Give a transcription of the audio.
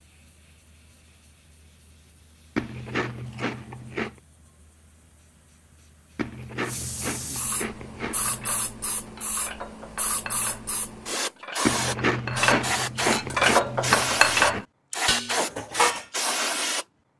(no speech)